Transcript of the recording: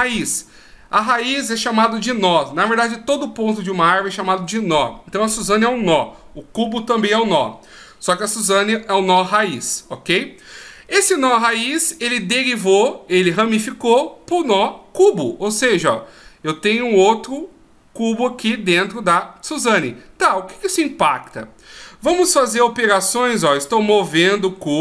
raiz. A raiz é chamado de nó. Na verdade, todo ponto de uma árvore é chamado de nó. Então a Suzane é um nó. O cubo também é um nó. Só que a Suzane é o nó raiz, ok? Esse nó raiz, ele derivou, ele ramificou para o nó cubo. Ou seja, ó, eu tenho um outro cubo aqui dentro da Suzane. Tá, o que isso impacta? Vamos fazer operações, ó. Estou movendo o cubo.